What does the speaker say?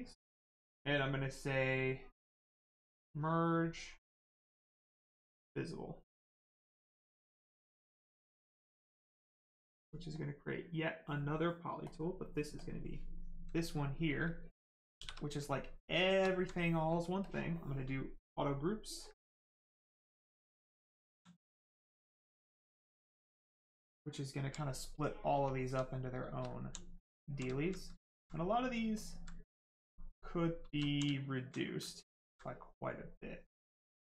and I'm going to say merge visible, which is going to create yet another poly tool, but this is going to be this one here, which is like everything all is one thing. I'm going to do auto groups, which is going to kind of split all of these up into their own dealies. And a lot of these could be reduced by quite a bit.